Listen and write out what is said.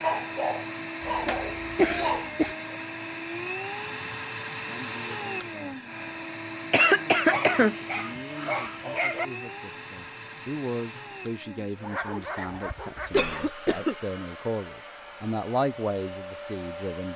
He would, so she gave him to understand, accepting external causes, and that like waves of the sea driven